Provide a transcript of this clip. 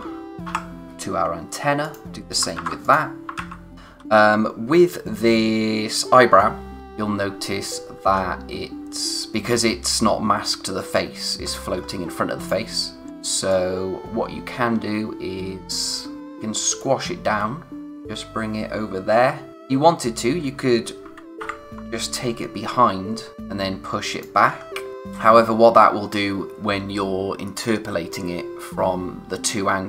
to our antenna. Do the same with that. With this eyebrow, you'll notice that because it's not masked to the face, it's floating in front of the face. So what you can do is you can squash it down, just bring it over there. If you wanted to, you could just take it behind and then push it back. However, what that will do when you're interpolating it from the two